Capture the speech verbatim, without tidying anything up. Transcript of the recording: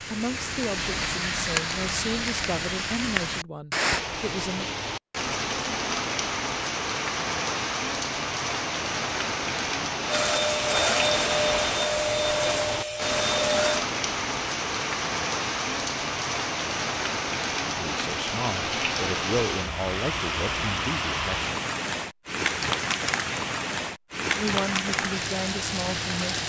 Amongst the objects in the scene they soon discovered an animated one. It was a It is so small that it will in all likelihood undo the effect. Anyone who could have gained a smile from her